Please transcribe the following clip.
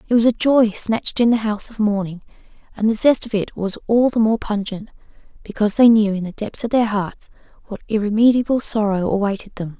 It was a joy snatched in the house of mourning, and the zest of it was all the more pungent, because they knew in the depths of their hearts what irremediable sorrow awaited them.